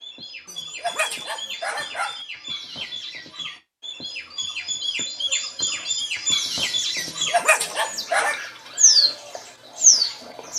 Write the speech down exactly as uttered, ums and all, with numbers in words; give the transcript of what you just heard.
(no speech)